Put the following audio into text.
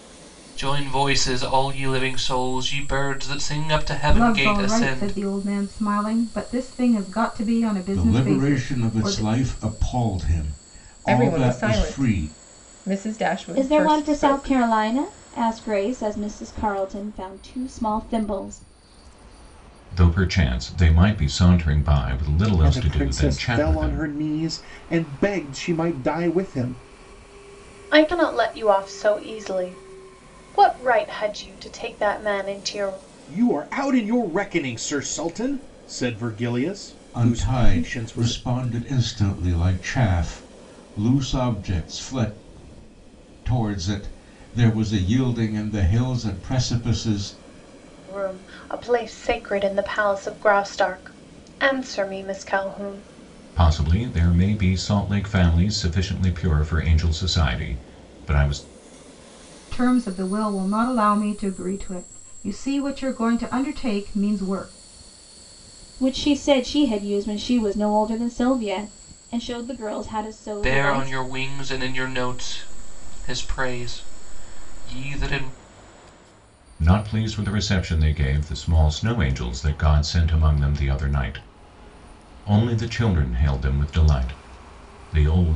Join voices, all ye living souls, ye birds that sing up to heaven gate ascend. Love's all right, said the old man, smiling, but this thing has got to be on a business basis. The liberation of its life appalled him. Everyone was silent. Free. Mrs. Dashwood. Is there one to South Carolina? Asked Grace, as Mrs. Carleton found 2 small thimbles. Though perchance they might be sauntering by with little else to do than chat with him. The princess fell on her knees and begged she might die with him. I cannot let you off so easily. What right had you to take that man into your... You are out in your reckoning, Sir Sultan, said Virgilius. Untied, responded instantly like chaff. Loose objects fled towards it. There was a yielding in the hills and precipices. Room, a place sacred in the palace of Graustark. Answer me, Miss Calhoun. Possibly there may be Salt Lake families sufficiently pure for angel society, but I was... Terms of the will not allow me to agree to it. You see, what you're going to undertake means work. Which she said she had used when she was no older than Sylvia, and showed the girls how to sew. Bear on your wings and in your notes his praise. Ye that in... Not pleased with the reception they gave the small snow angels that God sent among them the other night. Only the children hailed them with delight. The old